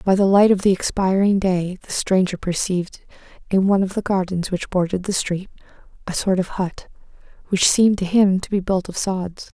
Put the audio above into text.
By the light of the expiring day, the stranger perceived in one of the gardens which bordered the street a sort of hut, which seemed to him to be built of sods.